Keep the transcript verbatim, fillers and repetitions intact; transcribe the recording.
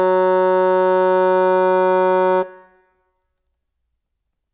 (no speech)